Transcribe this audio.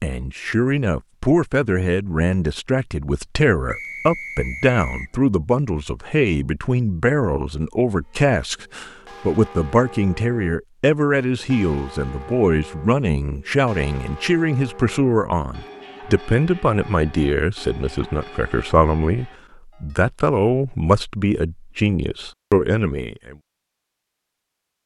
And sure enough, poor Featherhead ran distracted with terror, up and down through the bundles of hay, between barrels and over casks, but with the barking terrier ever at his heels and the boys running, shouting, and cheering his pursuer on. "Depend upon it, my dear," said Mrs. Nutcracker solemnly, "that fellow must be a genius or enemy."